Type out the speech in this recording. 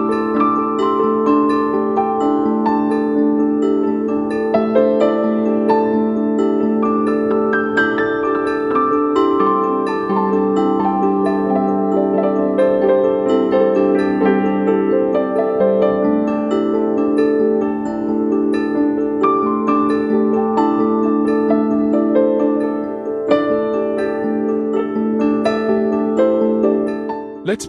Let's